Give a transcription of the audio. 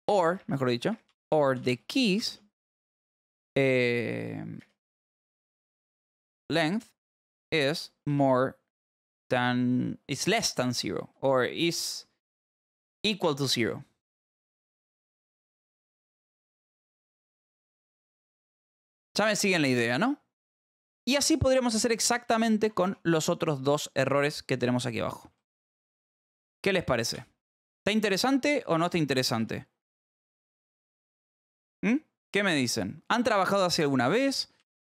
or the keys length is less than 0 or is equal to 0. Ya me siguen la idea, ¿no? Y así podríamos hacer exactamente con los otros dos errores que tenemos aquí abajo. ¿Qué les parece? ¿Está interesante o no está interesante? ¿Qué me dicen? ¿Han trabajado así alguna vez?